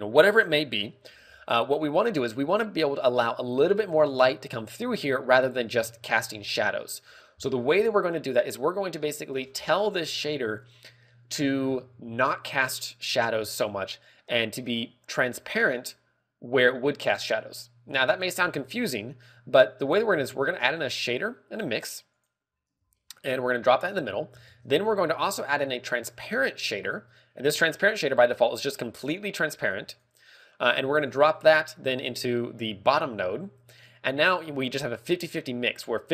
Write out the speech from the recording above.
whatever it may be, what we want to do is we want to be able to allow a little bit more light to come through here rather than just casting shadows. So the way that we're going to do that is we're going to basically tell this shader to not cast shadows so much and to be transparent where it would cast shadows. Now that may sound confusing, but the way that we're going to do is we're going to add in a shader and a mix, and we're going to drop that in the middle. Then we're going to also add in a transparent shader, and this transparent shader by default is just completely transparent. And we're going to drop that then into the bottom node. And now we just have a 50-50 mix where